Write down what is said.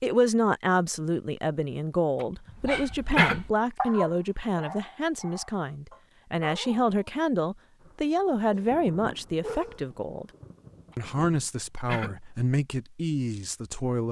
It was not absolutely ebony and gold, but it was Japan, black and yellow Japan of the handsomest kind, and as she held her candle, the yellow had very much the effect of gold. Harness this power and make it ease the toil